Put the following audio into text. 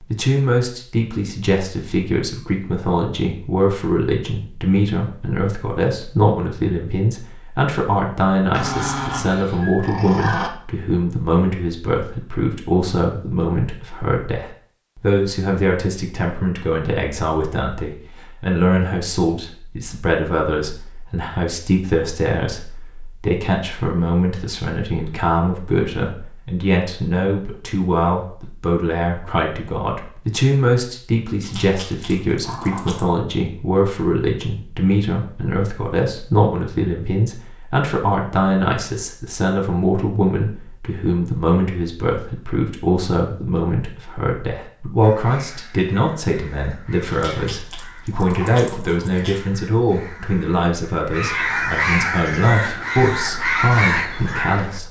The two most deeply suggestive figures of Greek mythology were for religion Demeter, an earth goddess, not one of the Olympians, and for art Dionysus, the son of a mortal woman, to whom the moment of his birth had proved also the moment of her death. Those who have the artistic temperament go into exile with Dante, and learn how salt is the bread of others, and how steep their stairs. They catch for a moment the serenity and calm of Goethe, and yet know but too well that Baudelaire cried to God. The two most deeply suggestive figures of Greek mythology were for religion Demeter, an earth goddess, not one of the Olympians, and for art Dionysus, the son of a mortal woman, to whom the moment of his birth had proved also the moment of her death. But while Christ did not say to men, live for others, he pointed out that there was no difference at all between the lives of others and one's own life, coarse, hard, and callous.